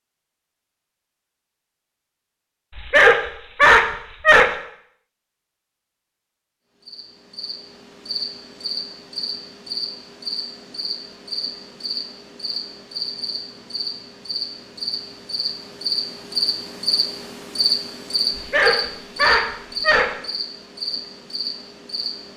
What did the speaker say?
(no speech)